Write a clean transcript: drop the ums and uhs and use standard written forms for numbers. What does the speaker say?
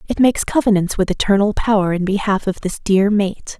It makes covenants with eternal power in behalf of this dear mate.